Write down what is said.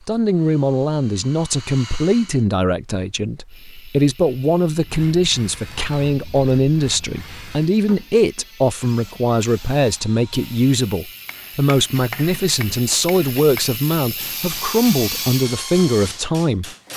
Standing room on land is not a complete indirect agent. It is but one of the conditions for carrying on an industry, and even it often requires repairs to make it usable. The most magnificent and solid works of man have crumbled under the finger of time.